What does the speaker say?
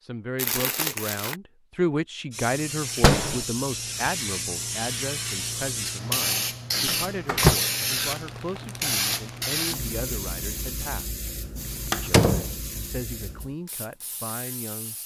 some very broken ground, through which she guided her horse with the most admirable address and presence of mind. She parted her horse and brought her closer to me than any of the other riders had passed. Joe says he's a clean-cut, fine young